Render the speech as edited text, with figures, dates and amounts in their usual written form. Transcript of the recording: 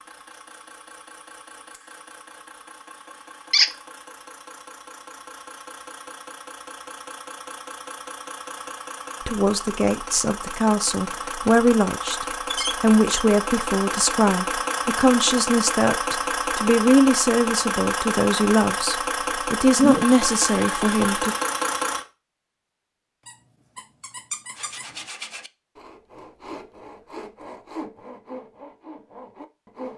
Towards the gates of the castle where we lodged, and which we have before described, the consciousness that, to be really serviceable to those he loves, it is not necessary for him to